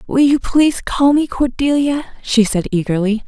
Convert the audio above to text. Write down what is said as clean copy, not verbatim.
"Will you please call me Cordelia?" she said eagerly.